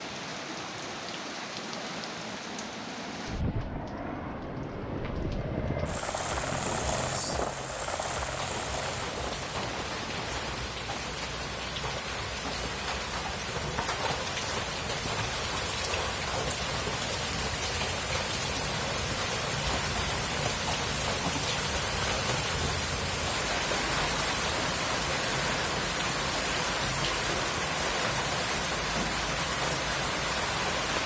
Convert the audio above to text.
(no speech)